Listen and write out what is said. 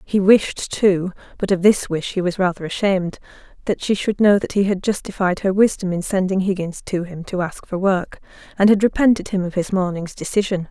He wished too, but of this wish he was rather ashamed, that she should know that he had justified her wisdom in sending Higgins to him to ask for work, and had repented him of his morning's decision.